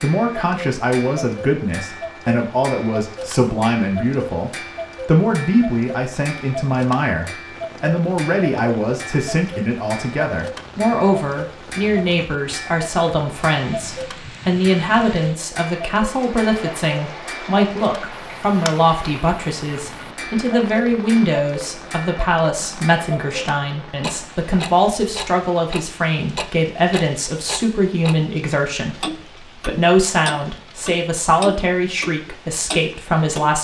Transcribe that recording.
The more conscious I was of goodness and of all that was sublime and beautiful, the more deeply I sank into my mire, and the more ready I was to sink in it altogether. Moreover, near neighbors are seldom friends, and the inhabitants of the Castle Berlifitzing might look from their lofty buttresses into the very windows of the Palace Metzengerstein. The convulsive struggle of his frame gave evidence of superhuman exertion, but no sound, save a solitary shriek, escaped from his last